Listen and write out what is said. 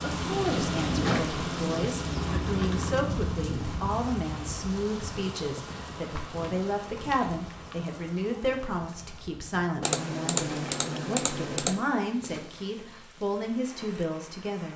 Of course, answered both the boys, agreeing so quickly with all the man's smooth speeches that before they left the cabin they had renewed their promise to keep silent one more minute. "What's good as mine," said Keith, folding his two bills together.